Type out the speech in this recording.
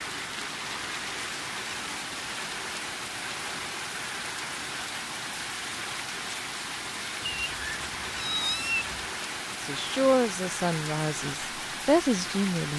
So sure as the sun rises, that is generally